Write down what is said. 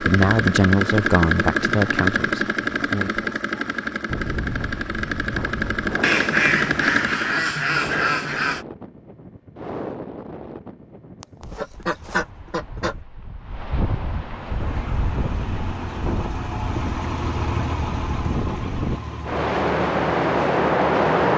But now the generals are gone back to their counters.